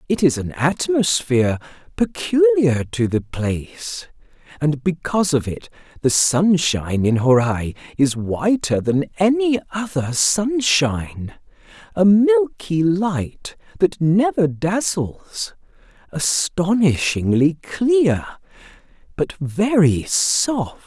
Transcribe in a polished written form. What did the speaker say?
It is an atmosphere peculiar to the place, and because of it, the sunshine in Horai is whiter than any other sunshine, a milky light that never dazzles, astonishingly clear, but very soft.